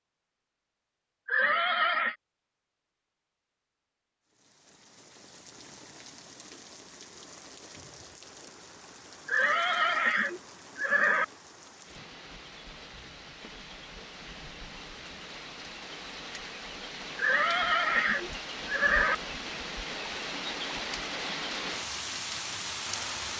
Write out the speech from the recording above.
(no speech)